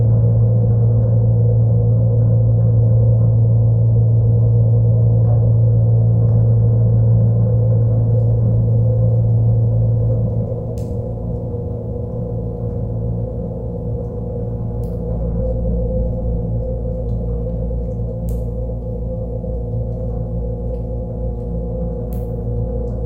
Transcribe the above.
(no speech)